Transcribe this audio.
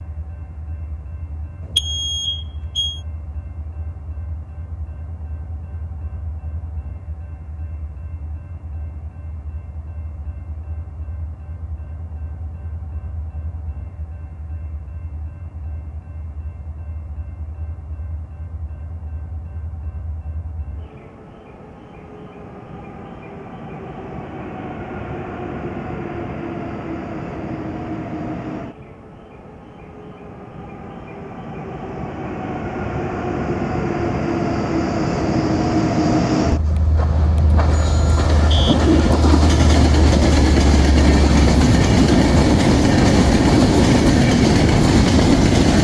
(no speech)